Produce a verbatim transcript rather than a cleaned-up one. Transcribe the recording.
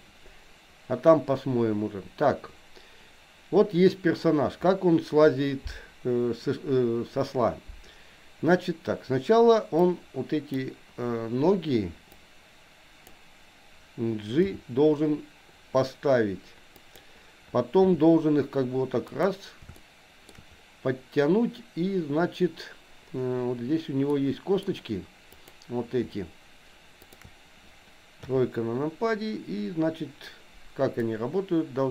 А там посмотрим уже. Так, вот есть персонаж, как он слазит э, со, э, со слайм. Значит так, сначала он вот эти э, ноги G должен поставить. Потом должен их как бы вот так раз подтянуть. И значит, э, вот здесь у него есть косточки. Вот эти. Тройка на нападе. И значит, как они работают,